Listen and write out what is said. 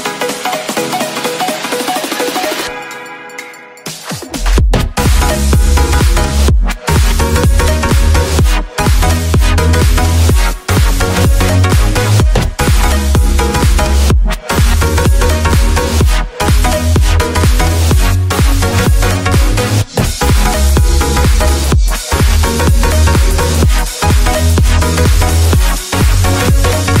(no speech)